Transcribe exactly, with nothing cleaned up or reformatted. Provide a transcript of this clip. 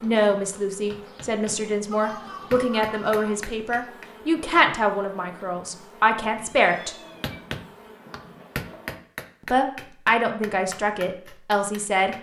No, Miss Lucy, said Mister Dinsmore, looking at them over his paper. You can't have one of my curls. I can't spare it. But I don't think I struck it, Elsie said,